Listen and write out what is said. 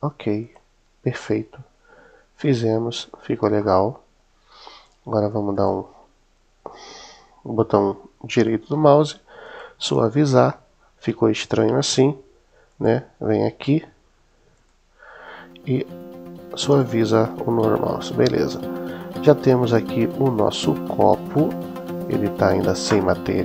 Ok, perfeito. Fizemos, ficou legal. Agora vamos dar o botão direito do mouse, suavizar. Ficou estranho assim, né? Vem aqui e suaviza o normal, beleza. Já temos aqui o nosso copo, ele está ainda sem material.